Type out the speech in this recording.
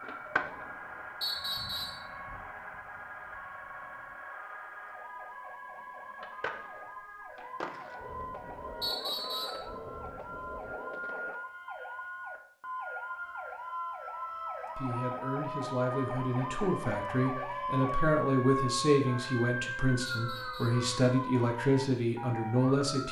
He had earned his livelihood in a tool factory, and apparently with his savings he went to Princeton, where he studied electricity under no less a